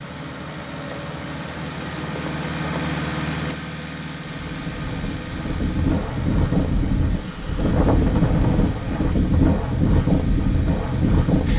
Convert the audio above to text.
(no speech)